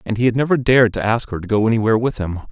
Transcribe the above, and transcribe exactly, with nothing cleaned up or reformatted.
and he had never dared to ask her to go anywhere with him.